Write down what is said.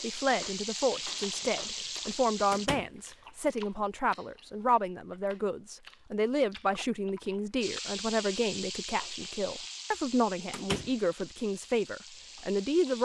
We fled into the forests instead, and formed armed bands, setting upon travelers and robbing them of their goods, and they lived by shooting the king's deer and whatever game they could catch and kill. The Sheriff of Nottingham was eager for the king's favour, and the deeds of